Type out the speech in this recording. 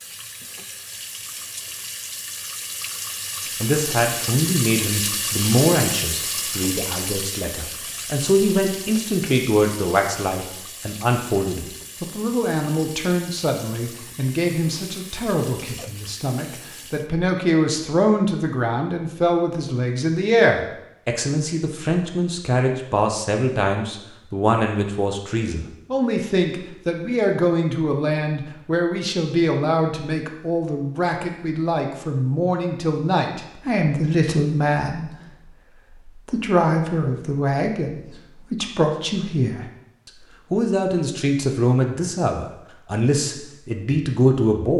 And this fact only made him the more anxious to read Albert's letter. And so he went instantly towards the wax light and unfolded it. But the little animal turned suddenly and gave him such a terrible kick in the stomach that Pinocchio was thrown to the ground and fell with his legs in the air. Excellency, the Frenchman's carriage passed several times, the one in which was treason. Only think that we are going to a land where we shall be allowed to make all the racket we like from morning till night. I am the little man, the driver of the wagon which brought you here. Who is out in the streets of Rome at this hour, unless it be to go to a ball?